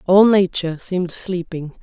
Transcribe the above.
All nature seemed sleeping,